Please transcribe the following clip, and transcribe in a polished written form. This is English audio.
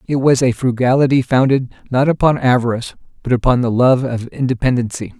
It was a frugality founded not upon avarice, but upon the love of independency.